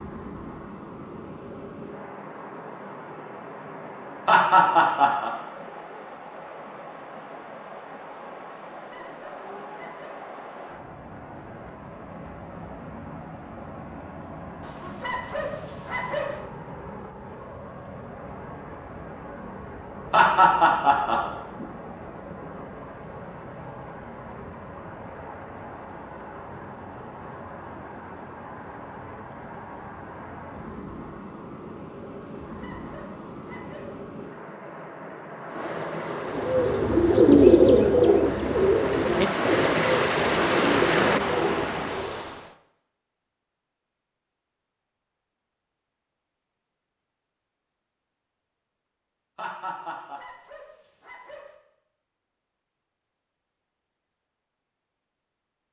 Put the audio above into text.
(no speech)